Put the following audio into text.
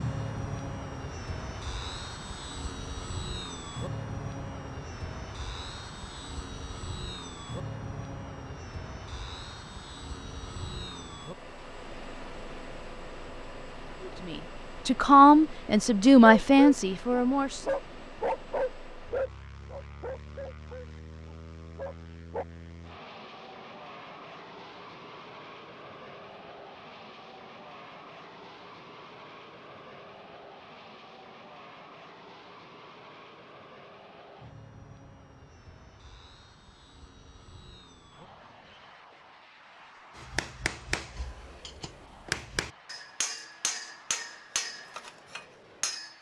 Me to calm and subdue my fancy for a more